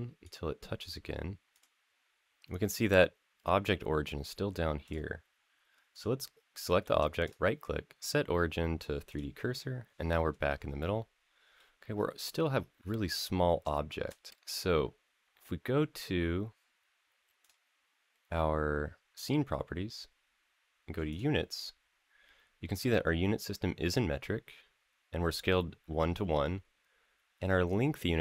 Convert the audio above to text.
until it touches again. We can see that object origin is still down here. So let's select the object, right click, set origin to 3D cursor, and now we're back in the middle. Okay, we still have really small object. So if we go to our scene properties and go to units, you can see that our unit system is in metric and we're scaled 1 to 1, and our length unit